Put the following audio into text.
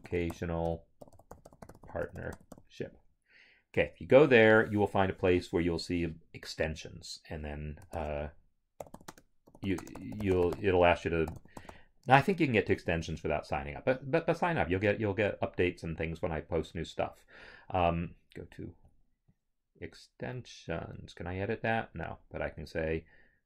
Educational Partnership. Okay, if you go there, you will find a place where you'll see extensions, and then it'll ask you to. I think you can get to extensions without signing up, but sign up. You'll get updates and things when I post new stuff. Go to extensions. Can I edit that? No, but I can say